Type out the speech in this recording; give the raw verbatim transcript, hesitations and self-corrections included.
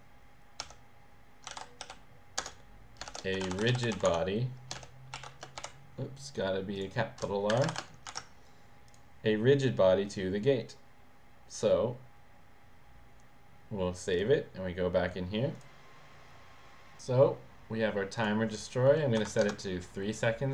a rigid body, oops, gotta be a capital R, a rigid body to the gate. So we'll save it and we go back in here. So we have our timer destroy. I'm going to set it to three seconds.